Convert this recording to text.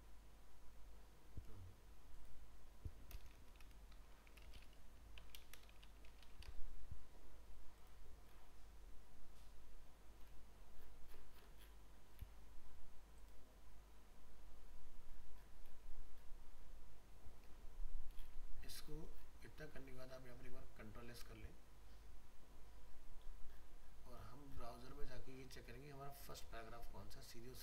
इसको इतना करने के बाद आप यहाँ पर एक बार कंट्रोल एस कर लें और हम ब्राउज़र में जाके ये चेक करेंगे हमारा फर्स्ट पैराग्राफ कौन सा, सीधे